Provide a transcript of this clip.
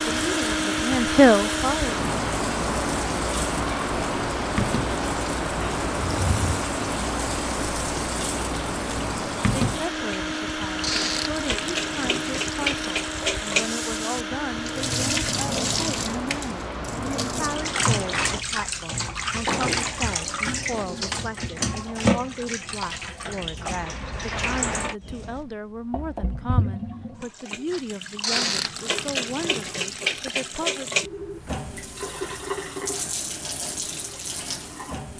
Ant Hill Fire. They separated the time, sorted each time to its parcel, and when it was all done, they vanished out of sight in a moment. The entire soul of the platform, on top of stars and coral reflected in the elongated black florid red. The charms of the two elder were more than common, but the beauty of the youngest was so wonderful that the public...